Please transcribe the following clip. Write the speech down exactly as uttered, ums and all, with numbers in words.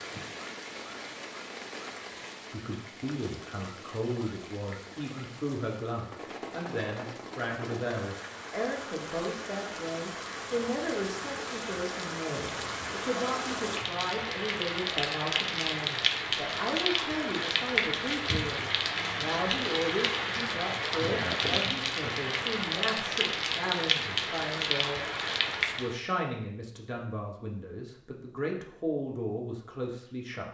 She could feel how cold it was even through her glove, and then rang the bell. Eric proposed that day they never respected those who know. It could not be prescribed every day to cut off a man. But I will tell you the private details. Now he ordered he brought forth of his treasure two massive talons of fine gold were shining in Mr. Dunbar's windows, but the great hall door was closely shut.